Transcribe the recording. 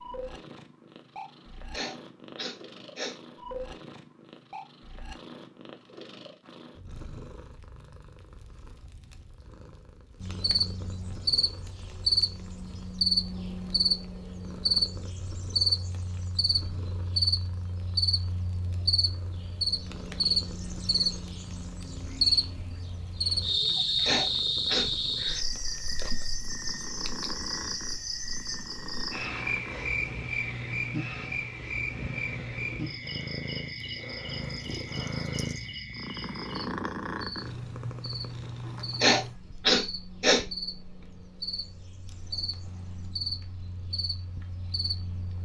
(no speech)